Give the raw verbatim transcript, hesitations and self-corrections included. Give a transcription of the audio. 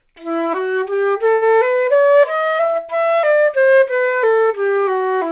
(no speech)